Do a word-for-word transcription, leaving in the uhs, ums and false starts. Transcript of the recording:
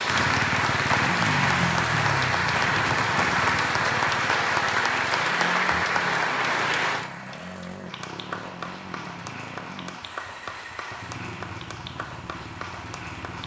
(no speech)